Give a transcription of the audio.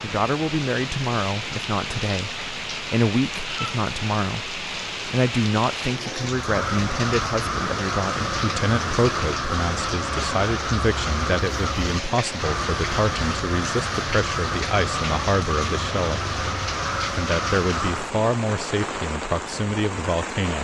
Your daughter will be married tomorrow, if not today. In a week, if not tomorrow. And I do not think you can regret the intended husband of your daughter. Lieutenant Procope pronounced his decided conviction that it would be impossible for the Tartan to resist the pressure of the ice in the harbor of the Scheldt, and that there would be far more safety in the proximity of the volcano